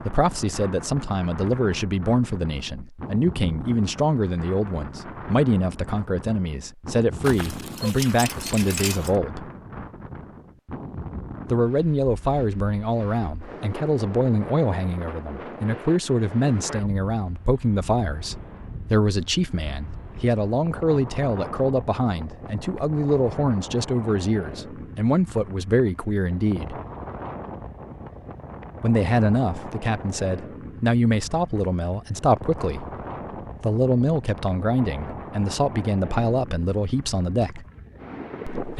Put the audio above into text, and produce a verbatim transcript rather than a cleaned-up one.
The prophecy said that sometime a deliverer should be born for the nation, a new king even stronger than the old ones, mighty enough to conquer its enemies, set it free, and bring back the splendid days of old. There were red and yellow fires burning all around, and kettles of boiling oil hanging over them, and a queer sort of men standing around, poking the fires. There was a chief man. He had a long curly tail that curled up behind, and two ugly little horns just over his ears, and one foot was very queer indeed. When they had enough, the captain said, "Now you may stop, little mill, and stop quickly." The little mill kept on grinding, and the salt began to pile up in little heaps on the deck.